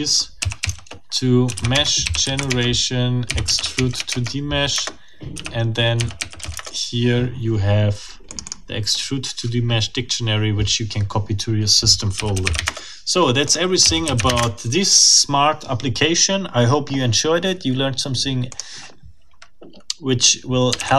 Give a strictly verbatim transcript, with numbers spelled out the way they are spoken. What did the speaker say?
is to mesh generation, extrude to demesh, and then here you have the extrude to demesh dictionary, which you can copy to your system folder. So that's everything about this smart application. I hope you enjoyed it. You learned something which will help